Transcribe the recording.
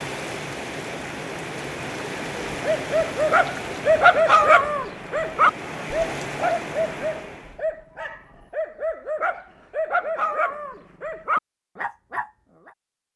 (no speech)